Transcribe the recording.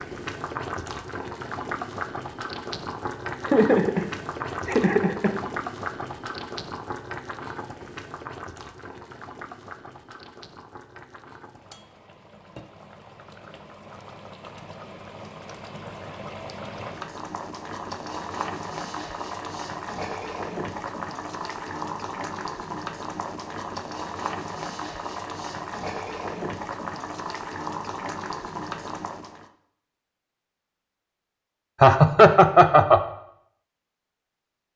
(no speech)